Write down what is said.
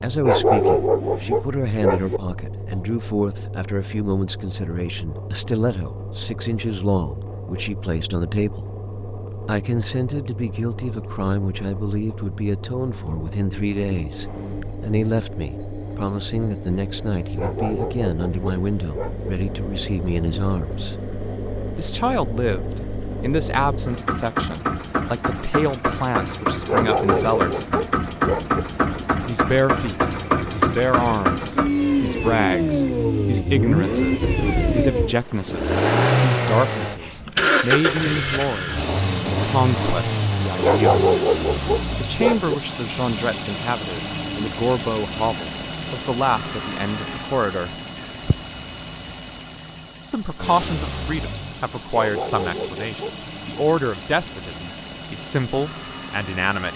As I was speaking, she put her hand in her pocket and drew forth, after a few moments' consideration, a stiletto 6 inches long, which she placed on the table. I consented to be guilty of a crime which I believed would be atoned for within 3 days, and he left me, promising that the next night he would be again under my window, ready to receive me in his arms. This child lived, in this absence of affection, like the pale plants which spring up in cellars. These bare feet, these bare arms, these rags, these ignorances, these abjectnesses, these darknesses, may be in the glory, the conquest of the ideal. The chamber which the Jondrettes inhabited in the Gorbeau hovel was the last at the end of the corridor. The precautions of freedom have required some explanation. The order of despotism is simple and inanimate.